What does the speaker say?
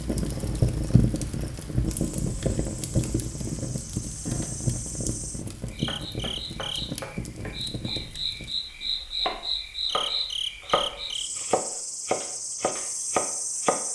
(no speech)